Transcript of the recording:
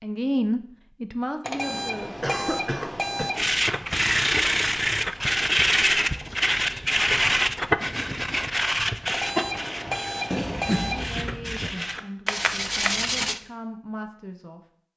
Again, it must be observed that these are variations and which we can never become masters of.